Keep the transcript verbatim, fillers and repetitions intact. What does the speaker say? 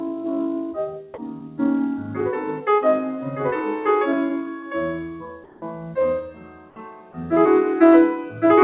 (no speech)